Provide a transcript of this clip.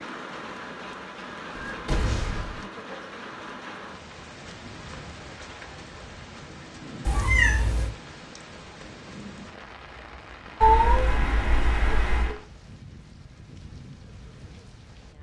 (no speech)